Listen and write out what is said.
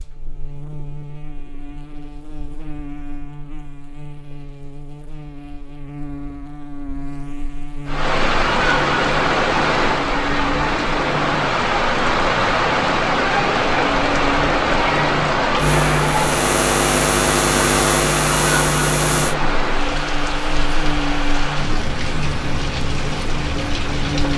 (no speech)